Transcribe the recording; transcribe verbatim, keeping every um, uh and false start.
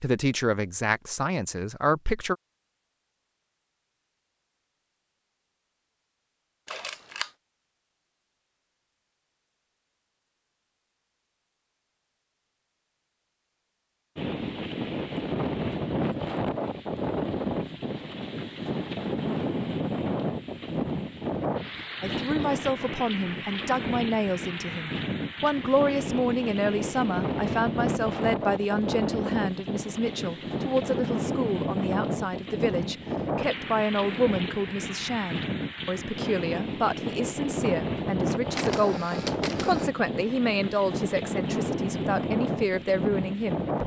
to the teacher of exact sciences are picture I threw myself upon him and dug my nails into him. One glorious morning in early summer, I found myself led by the ungentle hand of Missus Mitchell towards a little school on the outside of the village, kept by an old woman called Missus Shand. He is peculiar, but he is sincere, and as rich as a gold mine. Consequently, he may indulge his eccentricities without any fear of their ruining him.